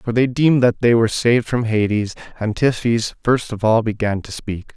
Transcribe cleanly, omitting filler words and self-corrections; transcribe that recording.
for they deemed that they were saved from Hades. And Tiphys first of all began to speak.